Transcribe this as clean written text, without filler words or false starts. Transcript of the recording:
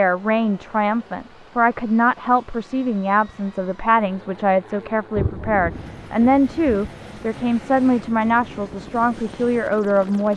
air reigned triumphant, for I could not help perceiving the absence of the paddings which I had so carefully prepared, and then, too, there came suddenly to my nostrils the strong peculiar odor of moist